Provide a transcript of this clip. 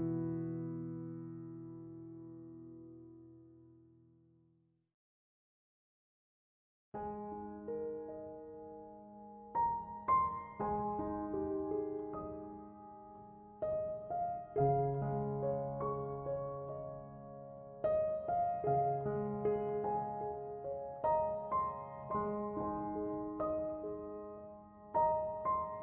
(no speech)